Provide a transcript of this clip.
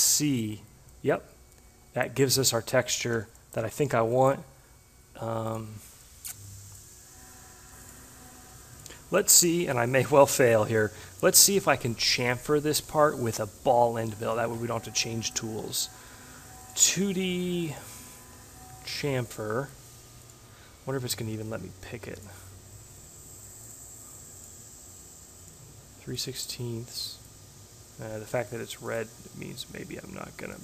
see, yep, that gives us our texture that I think I want. Let's see, and I may well fail here, let's see if I can chamfer this part with a ball end mill. That way we don't have to change tools. 2D chamfer. Wonder if it's going to even let me pick it. 3/16. The fact that it's red means maybe I'm not going to